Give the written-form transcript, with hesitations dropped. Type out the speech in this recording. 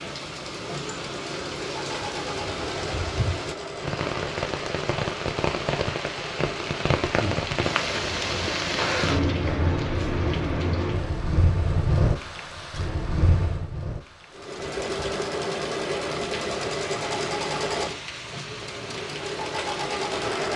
(no speech)